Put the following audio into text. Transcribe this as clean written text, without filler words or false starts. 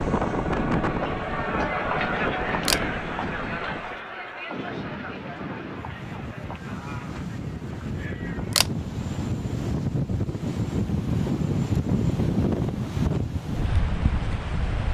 (no speech)